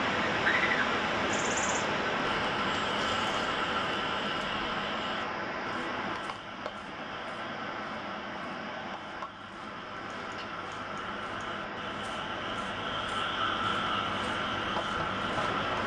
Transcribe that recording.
(no speech)